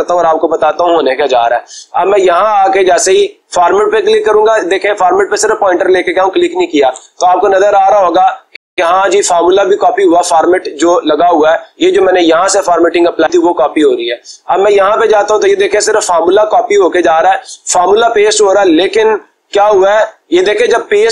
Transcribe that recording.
और आपको बताता हूँ होने क्या जा रहा है। अब मैं यहाँ आके जैसे ही फॉर्मेट पे क्लिक करूंगा, देखें फॉर्मेट पे सिर्फ पॉइंटर लेके गया हूँ, क्लिक नहीं किया, तो आपको नजर आ रहा होगा कि हाँ जी फार्मूला भी कॉपी हुआ, फॉर्मेट जो लगा हुआ है, ये जो मैंने यहाँ से फॉर्मेटिंग अप्लाई थी वो कॉपी हो रही है। अब मैं यहाँ पे जाता हूँ तो ये देखें सिर्फ फार्मूला कॉपी होके जा रहा है, फार्मूला पेस्ट हो रहा है, लेकिन क्या हुआ है ये देखें जब पेस्ट